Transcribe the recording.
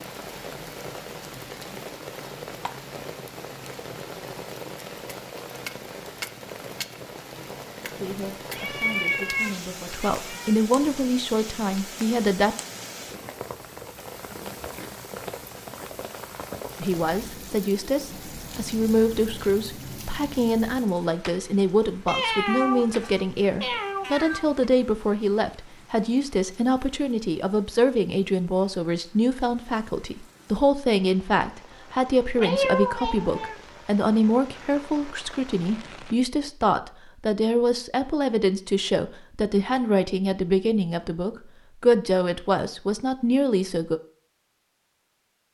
We have found it returning before 12. In a wonderfully short time, he had adapted. He was, said Eustace, as he removed the screws, packing an animal like this in a wooden box with no means of getting air. Not until the day before he left had Eustace an opportunity of observing Adrian Borlsover's newfound faculty. The whole thing, in fact, had the appearance of a copybook, and on a more careful scrutiny, Eustace thought that there was ample evidence to show that the handwriting at the beginning of the book, good though it was not nearly so good.